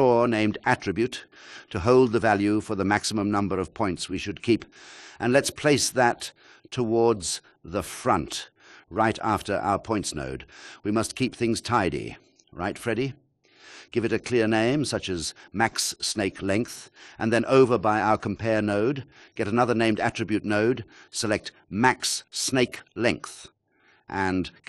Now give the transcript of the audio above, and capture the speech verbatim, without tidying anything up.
named attribute to hold the value for the maximum number of points we should keep. And let's place that towards the front, right after our points node. We must keep things tidy. Right, Freddy? Give it a clear name, such as max snake length, and then over by our compare node, get another named attribute node, select max snake length, and